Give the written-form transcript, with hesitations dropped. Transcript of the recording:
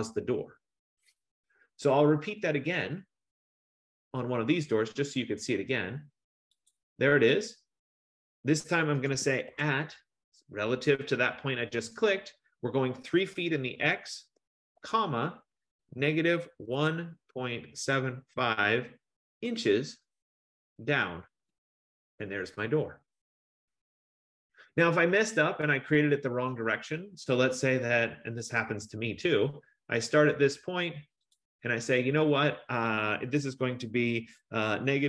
the door. So I'll repeat that again on one of these doors, just so you can see it again. There it is. This time I'm going to say at, relative to that point I just clicked, we're going 3 feet in the X, comma, negative 1.75 inches down. And there's my door. Now, if I messed up and I created it the wrong direction, so let's say that, and this happens to me too, I start at this point and I say, you know what, this is going to be negative